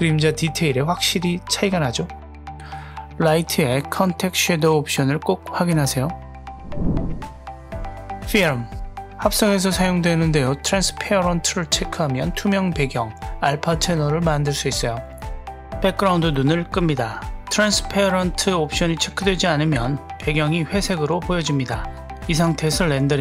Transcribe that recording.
그림자 디테일에 확실히 차이가 나죠. 라이트의 컨택 섀도우 옵션을 꼭 확인하세요. 필름 합성에서 사용되는데요. 트랜스페어런트를 체크하면 투명 배경, 알파 채널을 만들 수 있어요. 백그라운드 눈을 끕니다. 트랜스페어런트 옵션이 체크되지 않으면 배경이 회색으로 보여집니다. 이 상태에서 렌더링